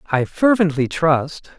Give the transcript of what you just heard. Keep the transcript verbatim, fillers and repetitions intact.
I fervently trust